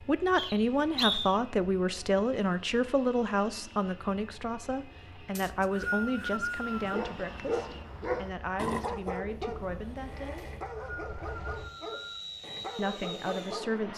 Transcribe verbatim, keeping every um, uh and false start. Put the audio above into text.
Would not anyone have thought that we were still in our cheerful little house on the Königstrasse, and that I was only just coming down to breakfast, and that I was to be married to Gräuben that day? Nothing out of a servant's